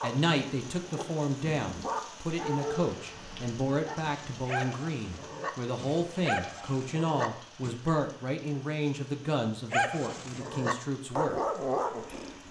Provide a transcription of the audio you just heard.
At night, they took the form down, put it in a coach, and bore it back to Bowling Green, where the whole thing, coach and all, was burnt right in range of the guns of the fort where the king's troops were.